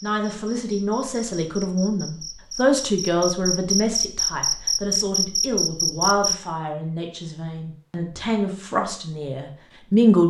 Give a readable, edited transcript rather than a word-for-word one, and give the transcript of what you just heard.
Neither Felicity nor Cecily could have warned them. Those two girls were of a domestic type that assorted ill with the wildfire in nature's vein, and a tang of frost in the air, mingled